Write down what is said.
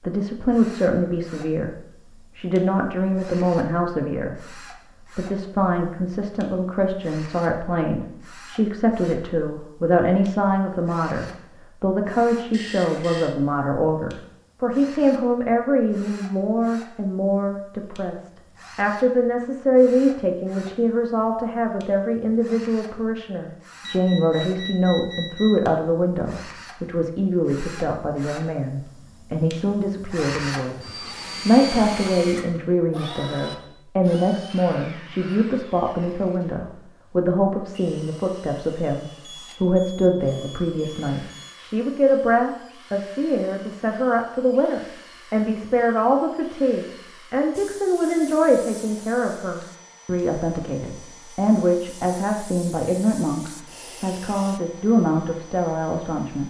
The discipline would certainly be severe. She did not dream at the moment how severe. But this fine, consistent little Christian saw it plain. She accepted it too, without any sighing of the martyr, though the courage she showed was of the martyr order. For he came home every evening more and more depressed. After the necessary leave-taking which he had resolved to have with every individual parishioner, Jane wrote a hasty note and threw it out of the window, which was eagerly picked up by the young man, and he soon disappeared in the woods. Night passed away in dreariness to her, and the next morning she viewed the spot beneath her window, with the hope of seeing the footsteps of him who had stood there the previous night. She would get a breath of sea air to set her up for the winter, and be spared all the fatigue, and Dixon would enjoy taking care of her. Authenticated, and which, as hath been by ignorant monks, has caused its due amount of sterile astonishment.